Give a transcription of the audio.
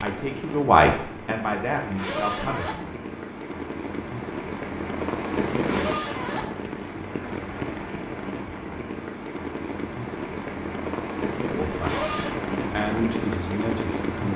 I take you to wife, and by that means thou comest. And